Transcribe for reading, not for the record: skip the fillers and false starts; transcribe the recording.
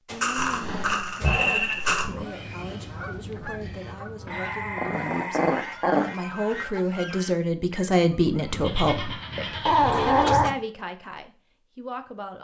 In my first day at college, it was reported that I was a regular uniform skip and that my whole crew had deserted because I had beaten it to a pulp. See, I'm no savvy Kai Kai. He walk about